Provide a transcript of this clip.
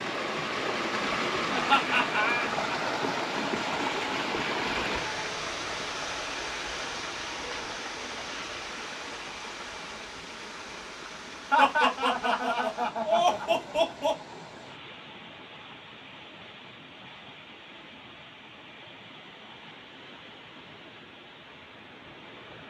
(no speech)